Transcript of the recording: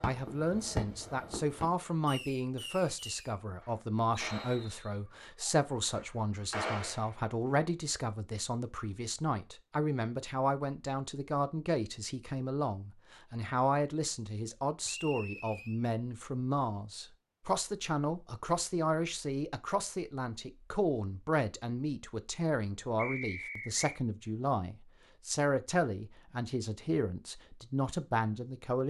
I have learned since that, so far from my being the first discoverer of the Martian overthrow, several such wanderers as myself had already discovered this on the previous night. I remembered how I went down to the garden gate as he came along, and how I had listened to his odd story of men from Mars. Across the Channel, across the Irish Sea, across the Atlantic, corn, bread and meat were tearing to our relief. The 2nd of July, Tsereteli and his adherents did not abandon the coalition.